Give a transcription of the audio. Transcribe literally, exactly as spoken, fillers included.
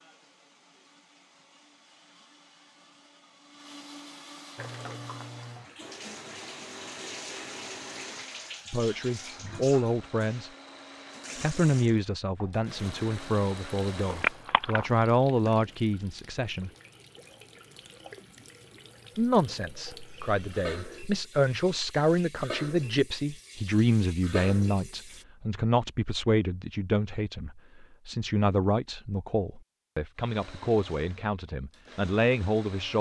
Poetry, all old friends. Catherine amused herself with dancing to and fro before the door, till I tried all the large keys in succession. "Nonsense!" cried the Dane. "Miss Earnshaw scouring the country with a gipsy!" "He dreams of you day and night, and cannot be persuaded that you don't hate him, since you neither write nor call." Coming up the causeway, encountered him, and laying hold of his shoulder,